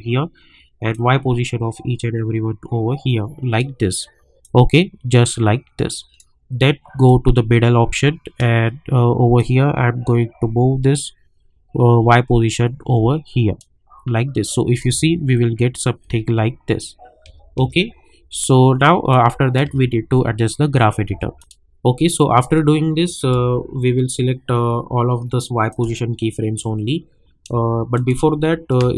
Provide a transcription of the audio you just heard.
here and y position of each and everyone over here, like this. Okay, just like this. Then go to the middle option, and over here I'm going to move this y position over here, like this. So if you see, we will get something like this. Okay, so now after that we need to adjust the graph editor. Okay, so after doing this we will select all of this y position keyframes only, but before that